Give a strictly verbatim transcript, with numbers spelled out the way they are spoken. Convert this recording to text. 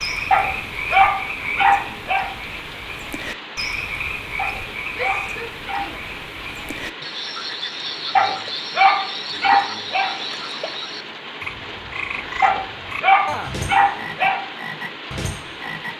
(no speech)